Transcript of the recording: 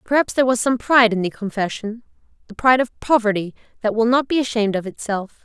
Perhaps there was some pride in the confession, the pride of poverty that will not be ashamed of itself.